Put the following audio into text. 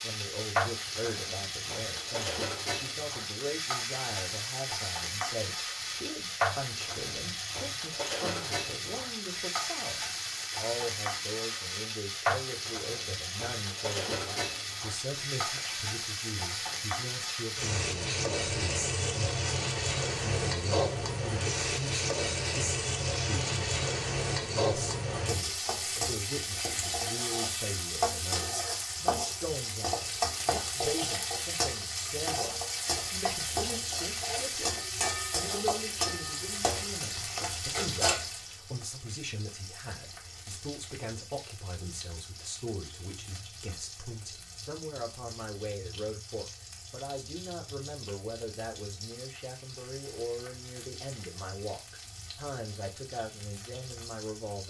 from the old witch heard about the bear coming, she felt a great desire to have some and said, "Big Punchkin, this is wonderful, wonderful flower." All had doors and windows carelessly open, and none closed at last. The such message to Mrs. Judy did not feel the witness of real failure of the night. Much stones out, much bathing, something scandal. You make a brilliant trick, and the little mixture is a brilliant human. At any rate, on the supposition that he had, his thoughts began to occupy themselves with the story to which his guest pointed. Somewhere upon my way the road forked, but I do not remember whether that was near Shaphambury or near the end of my walk. At times I took out and examined my revolver.